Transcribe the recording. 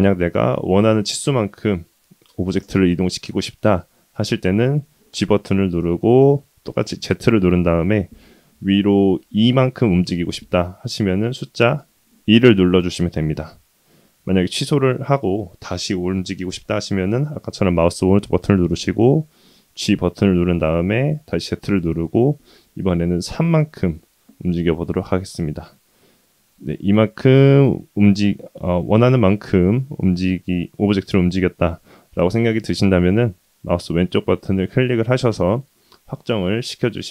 만약 내가 원하는 치수만큼 오브젝트를 이동시키고 싶다 하실 때는 G 버튼을 누르고 똑같이 Z를 누른 다음에 위로 2만큼 움직이고 싶다 하시면은 숫자 2를 눌러주시면 됩니다. 만약에 취소를 하고 다시 움직이고 싶다 하시면은 아까처럼 마우스 오른쪽 버튼을 누르시고 G 버튼을 누른 다음에 다시 Z를 누르고 이번에는 3만큼 움직여 보도록 하겠습니다. 네, 이만큼 원하는 만큼 오브젝트를 움직였다 라고 생각이 드신다면은 마우스 왼쪽 버튼을 클릭을 하셔서 확정을 시켜주시면